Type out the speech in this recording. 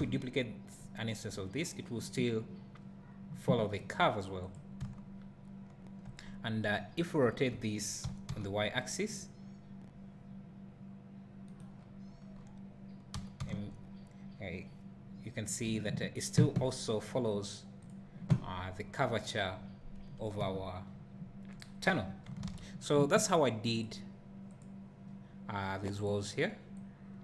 we duplicate an instance of this, it will still follow the curve as well. And if we rotate this on the y-axis and you can see that it still also follows the curvature of our tunnel. So that's how I did these walls here.